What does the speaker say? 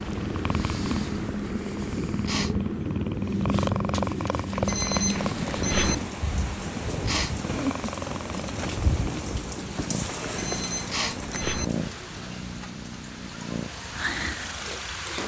(no speech)